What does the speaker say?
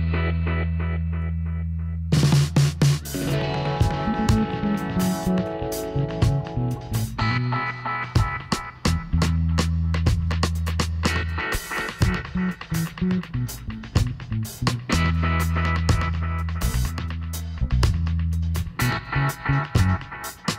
(no speech)